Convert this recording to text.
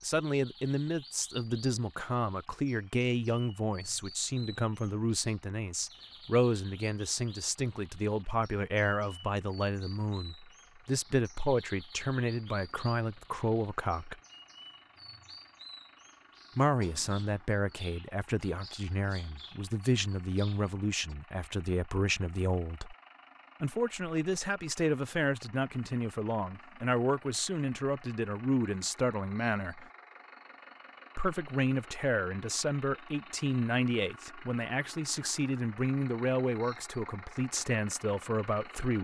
Suddenly, in the midst of the dismal calm, a clear, gay, young voice, which seemed to come from the Rue Saint-Denis, rose and began to sing distinctly to the old popular air of By the Light of the Moon. This bit of poetry terminated by a cry like the crow of a cock. Marius on that barricade after the octogenarian was the vision of the young revolution after the apparition of the old. Unfortunately, this happy state of affairs did not continue for long, and our work was soon interrupted in a rude and startling manner. Perfect reign of terror in December 1898, when they actually succeeded in bringing the railway works to a complete standstill for about 3 weeks.